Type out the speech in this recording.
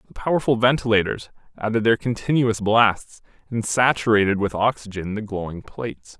The powerful ventilators added their continuous blasts and saturated with oxygen the glowing plates.